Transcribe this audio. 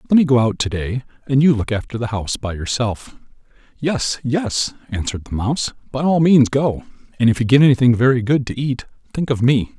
Let me go out today, and you look after the house by yourself." "Yes, yes," answered the mouse. "By all means go. And if you get anything very good to eat, think of me."